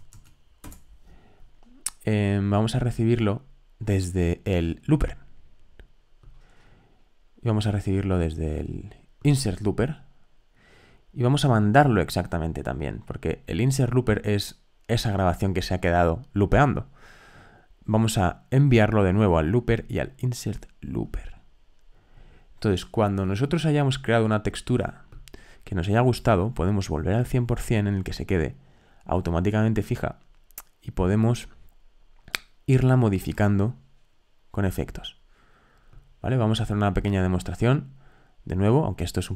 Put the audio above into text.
vamos a recibirlo desde el looper. Y vamos a recibirlo desde el insert looper. Y vamos a mandarlo exactamente también, porque el insert looper es esa grabación que se ha quedado loopeando. Vamos a enviarlo de nuevo al looper y al insert looper. Entonces, cuando nosotros hayamos creado una textura que nos haya gustado, podemos volver al 100% en el que se quede automáticamente fija y podemos irla modificando con efectos. ¿Vale? Vamos a hacer una pequeña demostración de nuevo, aunque esto es un